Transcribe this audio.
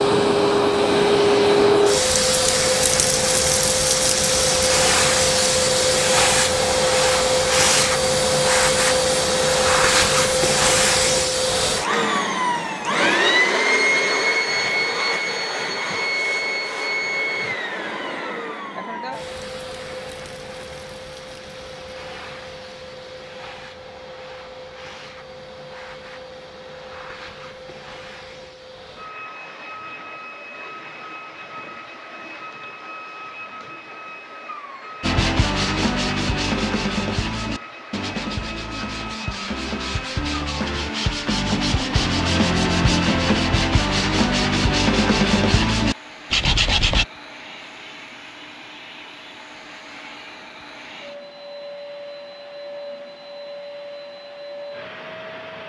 (no speech)